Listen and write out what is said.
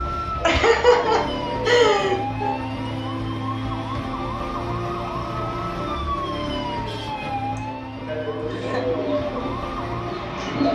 (no speech)